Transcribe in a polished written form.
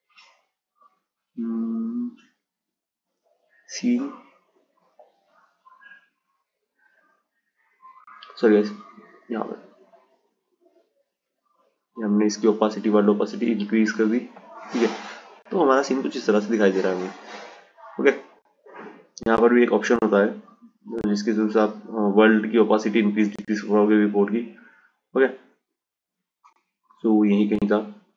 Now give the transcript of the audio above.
scene. Sorry guys, यहाँ पे हमने इसकी ओपासिटी वर्ल्ड ओपासिटी इंक्रीज कर दी, ठीक है। तो हमारा सीन कुछ इस तरह से दिखाई दे रहा है हमें, ओके। यहाँ पर भी एक ऑप्शन होता है जिसके थ्रू से आप वर्ल्ड की ओपासिटी इंक्रीज डिक्रीज करोगे रिपोर्ट की, ओके। तो यही कहीं था